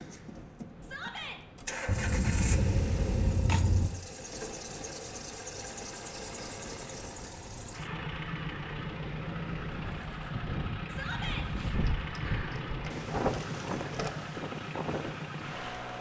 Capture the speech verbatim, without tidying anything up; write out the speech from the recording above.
Stop it! Stop it!